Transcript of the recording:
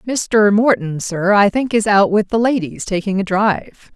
"Mr. Morton, sir, I think is out with the ladies taking a drive."